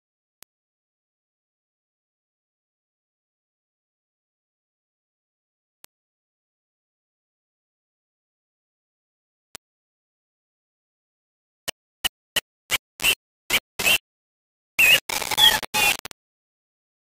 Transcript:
(no speech)